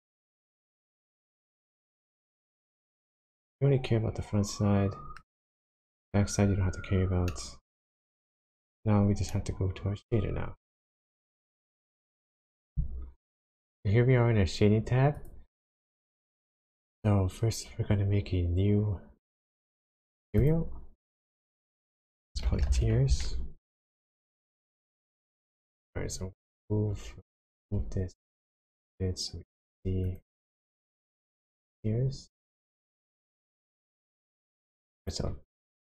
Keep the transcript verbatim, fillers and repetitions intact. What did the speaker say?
You only care about the front side. Back side you don't have to care about. Now we just have to go to our shader now. Here we are in our shading tab. So first we're going to make a new material. Let's call it tiers. Alright, so move, move this a bit so we can see tiers. So